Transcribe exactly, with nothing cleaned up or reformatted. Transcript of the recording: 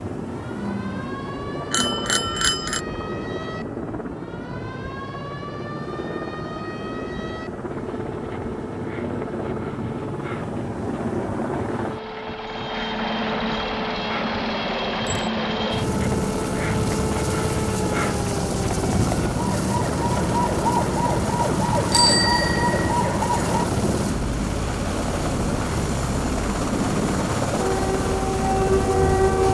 (no speech)